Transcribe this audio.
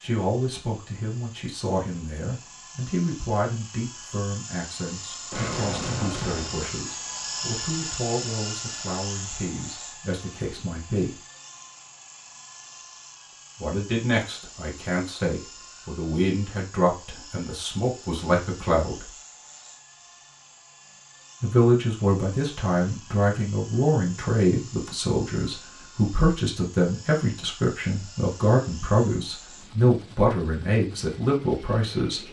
She always spoke to him when she saw him there, and he replied in deep, firm accents across the gooseberry bushes, or through the tall rows of flowering peas, as the case might be. What it did next, I can't say, for the wind had dropped and the smoke was like a cloud. The villagers were by this time driving a roaring trade with the soldiers, who purchased of them every description of garden produce, milk, butter, and eggs at liberal prices,